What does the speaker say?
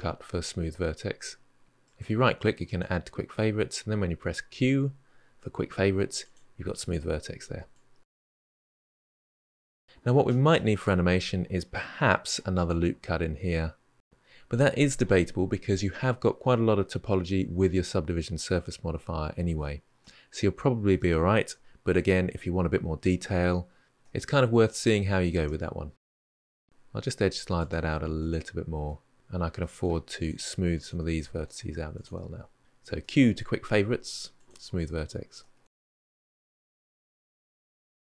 shortcut for smooth vertex. If you right click, you can add quick favorites, and then when you press Q for quick favorites, you've got smooth vertex there. Now what we might need for animation is perhaps another loop cut in here, but that is debatable because you have got quite a lot of topology with your subdivision surface modifier anyway. So you'll probably be alright, but again, if you want a bit more detail, it's kind of worth seeing how you go with that one. I'll just edge slide that out a little bit more, and I can afford to smooth some of these vertices out as well now. So Q to quick favorites, smooth vertex.